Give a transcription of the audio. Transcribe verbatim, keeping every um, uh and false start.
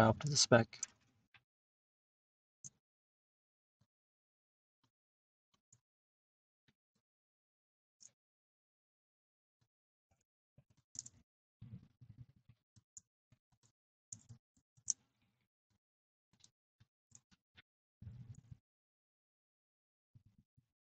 up to the spec.